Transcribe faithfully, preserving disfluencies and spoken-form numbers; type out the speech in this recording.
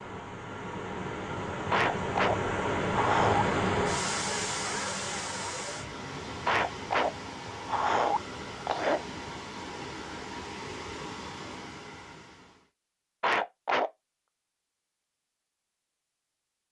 (no speech)